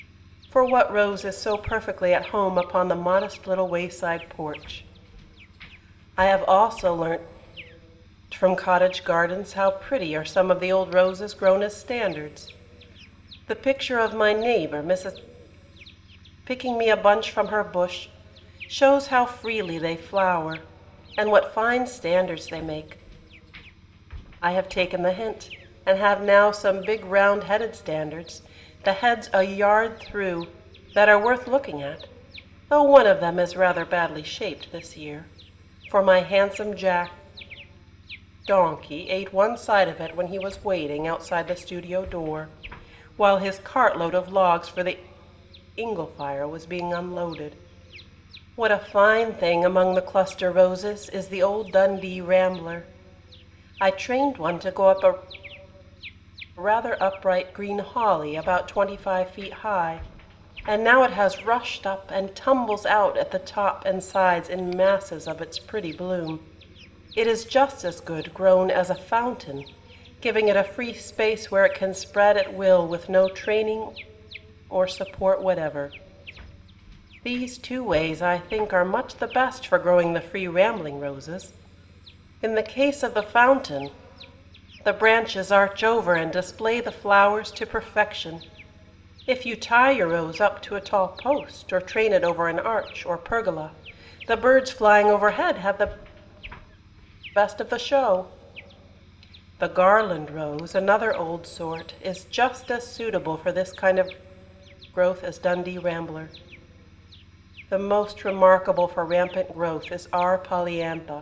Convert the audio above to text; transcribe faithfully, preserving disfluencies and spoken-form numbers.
For what rose is so perfectly at home upon the modest little wayside porch? I have also learnt from cottage gardens how pretty are some of the old roses grown as standards. The picture of my neighbor, Missus picking me a bunch from her bush, shows how freely they flower, and what fine standards they make. I have taken the hint, and have now some big round-headed standards, the heads a yard through, that are worth looking at, though one of them is rather badly shaped this year, for my handsome Jack donkey ate one side of it when he was waiting outside the studio door, while his cartload of logs for the Inglefire was being unloaded. What a fine thing among the cluster roses is the old Dundee rambler. I trained one to go up a rather upright green holly about twenty-five feet high, and now it has rushed up and tumbles out at the top and sides in masses of its pretty bloom. It is just as good grown as a fountain, giving it a free space where it can spread at will with no training or support whatever. These two ways, I think, are much the best for growing the free rambling roses. In the case of the fountain, the branches arch over and display the flowers to perfection. If you tie your rose up to a tall post, or train it over an arch or pergola, the birds flying overhead have the best of the show. The garland rose, another old sort, is just as suitable for this kind of growth as Dundee rambler. The most remarkable for rampant growth is R. polyantha,